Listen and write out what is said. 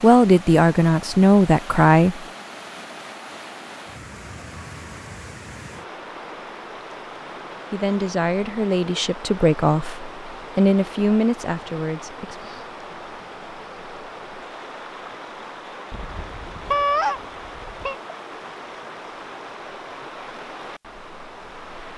Well did the Argonauts know that cry. He then desired her ladyship to break off, and in a few minutes afterwards